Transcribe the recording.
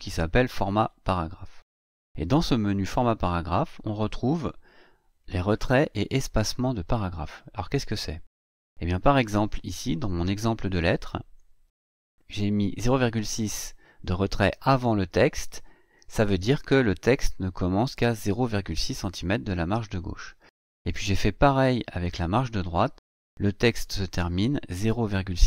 qui s'appelle format paragraphe. Et dans ce menu format paragraphe, on retrouve les retraits et espacements de paragraphes. Alors qu'est-ce que c'est? Eh bien par exemple ici, dans mon exemple de lettre, j'ai mis 0,6 de retrait avant le texte. Ça veut dire que le texte ne commence qu'à 0,6 cm de la marge de gauche. Et puis j'ai fait pareil avec la marge de droite. Le texte se termine 0,6